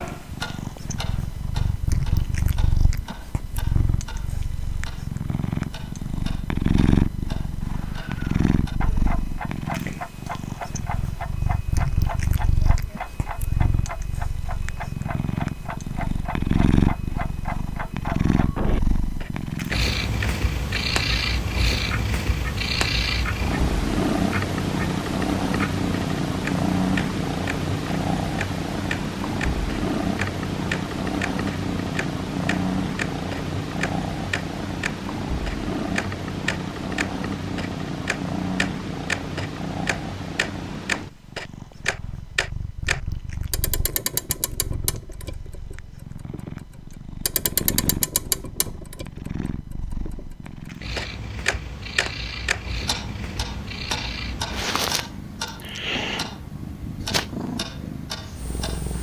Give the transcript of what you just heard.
(no speech)